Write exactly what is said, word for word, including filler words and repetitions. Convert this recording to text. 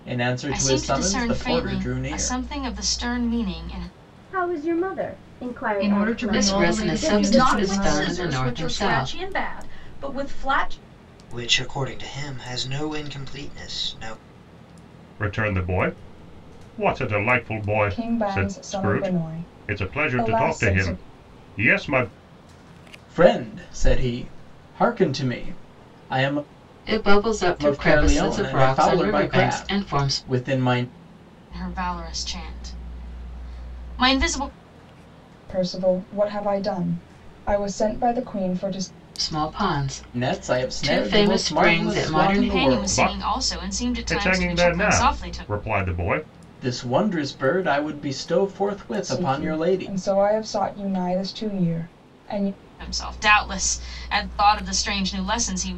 In answer to his summons, the porter drew near. Something of the stern meaning in it. How is your mother? Inquired. In order to this resonant substance is found in the north and south. And bad, but with flat, which, according to him, has no incompleteness. No. Returned the boy. What a delightful boy, said Scrooge. It's a pleasure to talk to him. Yes, my friend, said he. Hearken to me. I am. It bubbles up through crevices of rocks and riverbanks and forms within my. Her valorous chant. My invisible. Percival, what have I done? I was sent by the Queen for dis. Small ponds. Nets I have snared. Two famous springs at modern Penny was singing also and seemed at times to chuckle softly to. Replied the boy. This wondrous bird I would bestow forthwith Seek upon you. Your lady. And so I have sought you nigh this two year, and you himself doubtless at thought of the strange new lessons he